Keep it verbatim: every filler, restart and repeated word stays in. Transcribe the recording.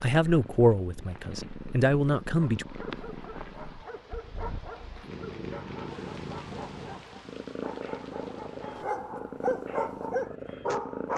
I have no quarrel with my cousin, and I will not come between.